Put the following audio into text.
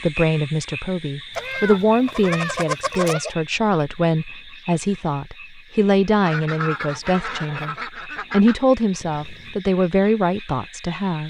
the brain of Mr. Povey, were the warm feelings he had experienced toward Charlotte when, as he thought, he lay dying in Enrico's death chamber, and he told himself that they were very right thoughts to have.